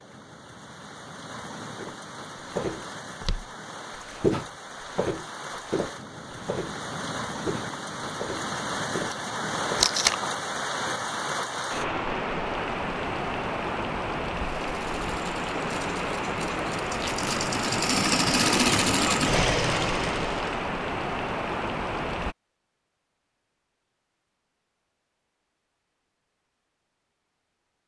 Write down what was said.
(no speech)